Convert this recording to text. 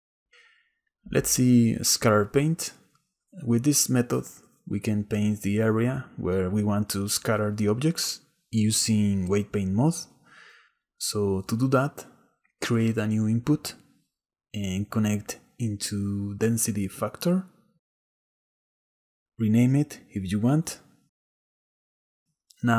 Let's see scatter paint. With this method, we can paint the area where we want to scatter the objects using weight paint mode. So to do that, create a new input and connect into density factor. Rename it if you want.